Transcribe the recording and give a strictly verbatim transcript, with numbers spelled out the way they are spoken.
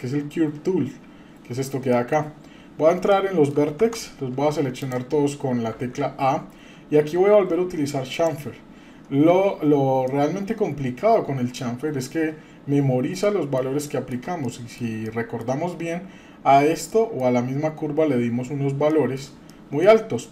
que es el Curve Tool, que es esto que hay acá. Voy a entrar en los Vertex, los voy a seleccionar todos con la tecla A, y aquí voy a volver a utilizar Chamfer. Lo, lo realmente complicado con el Chamfer es que memoriza los valores que aplicamos, y si recordamos bien, a esto o a la misma curva le dimos unos valores muy altos,